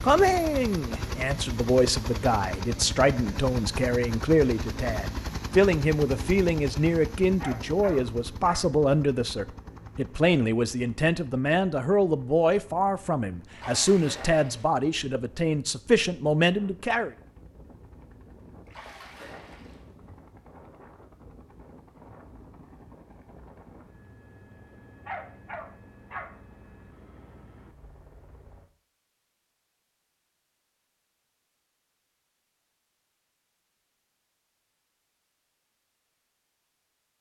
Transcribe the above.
"Coming!" answered the voice of the guide, its strident tones carrying clearly to Tad, filling him with a feeling as near akin to joy as was possible under the circumstances. It plainly was the intent of the man to hurl the boy far from him, as soon as Tad's body should have attained sufficient momentum to carry.